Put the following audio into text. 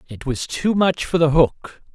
It was too much for the hook.